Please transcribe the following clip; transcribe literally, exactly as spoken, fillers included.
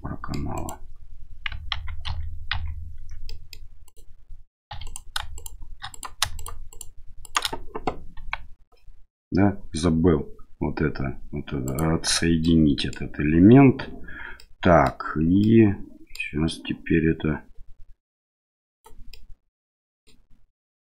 Пока мало. Да, забыл вот это, вот это, отсоединить этот элемент. Так, и сейчас теперь это